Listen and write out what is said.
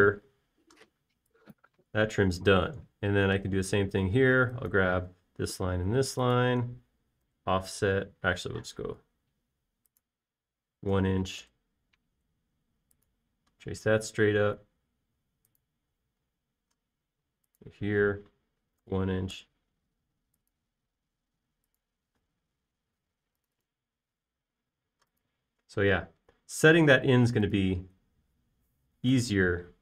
that trim's done. And then I can do the same thing here. I'll grab this line and this line, offset. Actually, let's go 1 inch. Trace that straight up. Here, 1 inch. So yeah, setting that in is going to be easier